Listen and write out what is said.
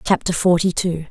Chapter 42.